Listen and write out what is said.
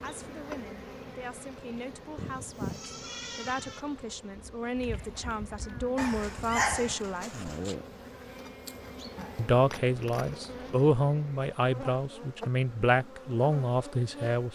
As for the women, they are simply notable housewives, without accomplishments or any of the charms that adorn more advanced social life. Dark hazel eyes, overhung by eyebrows which remained black long after his hair was